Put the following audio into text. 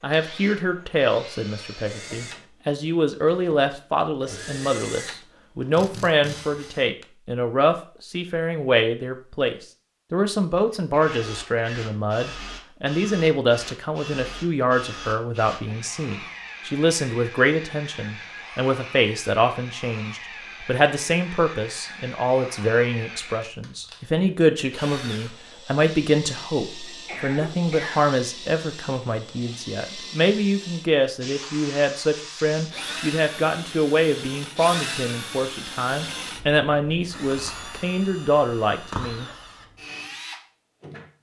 "I have heard her tell," said Mr. Peggotty, "as you was early left fatherless and motherless, with no friend for to take, in a rough seafaring way, their place. There were some boats and barges astrand in the mud, and these enabled us to come within a few yards of her without being seen. She listened with great attention, and with a face that often changed, but had the same purpose in all its varying expressions. If any good should come of me, I might begin to hope, for nothing but harm has ever come of my deeds yet. Maybe you can guess that if you had such a friend, you'd have gotten to a way of being fond of him in course of time, and that my niece was kinder daughter-like to me."